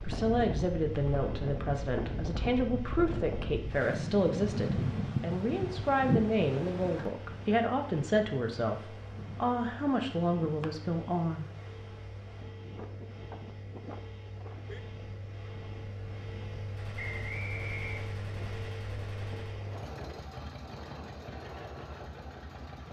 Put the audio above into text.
Priscilla exhibited the note to the president as a tangible proof that Kate Ferris still existed, and reinscribed the name in the roll book. She had often said to herself, how much longer will this go on?